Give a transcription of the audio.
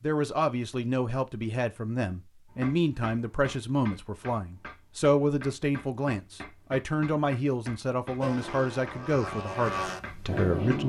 There was obviously no help to be had from them, and meantime the precious moments were flying. So, with a disdainful glance, I turned on my heels and set off alone as hard as I could go for the harbor. To her original